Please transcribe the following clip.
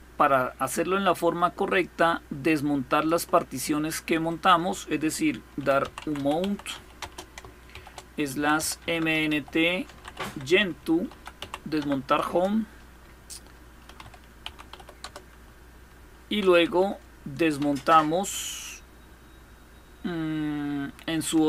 Para hacerlo en la forma correcta, desmontar las particiones que montamos, es decir, dar un mount /mnt gentoo, desmontar home, y luego desmontamos en su